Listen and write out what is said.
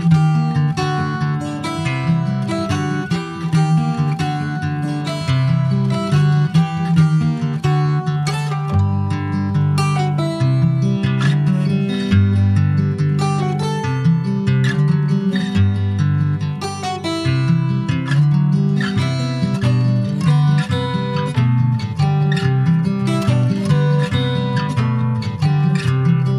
(no speech)